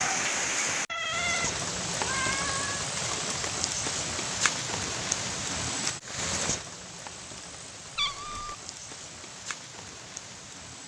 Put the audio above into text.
(no speech)